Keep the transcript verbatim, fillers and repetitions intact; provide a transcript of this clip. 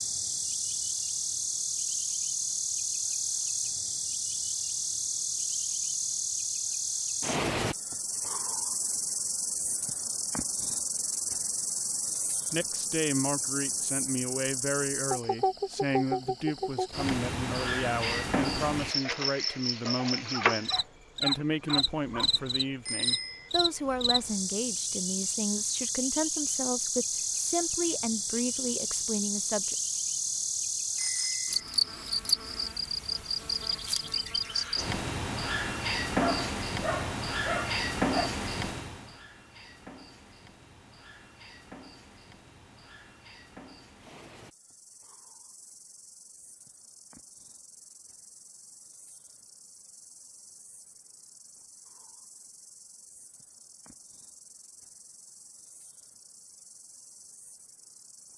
Next day, Marguerite sent me away very early, saying that the Duke was coming at an early hour, and promising to write to me the moment he went, and to make an appointment for the evening. Those who are less engaged in these things should content themselves with simply and briefly explaining a subject.